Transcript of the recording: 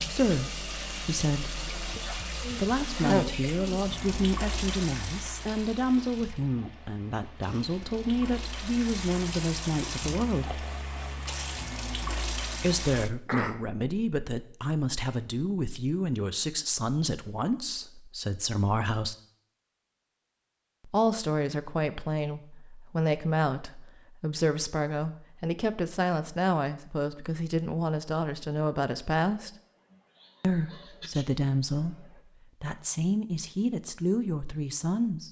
"Sir," he said, "the last knight here lodged with me after the mass, and a damsel with him, and that damsel told me that he was one of the best knights of the world." "Is there no remedy but that I must have ado with you and your 6 sons at once?" said Sir Marhaus. "All stories are quite plain when they come out," observed Spargo, and he kept his silence now, I suppose, because he didn't want his daughters to know about his past. "Sir," said the damsel, "that same is he that slew your 3 sons."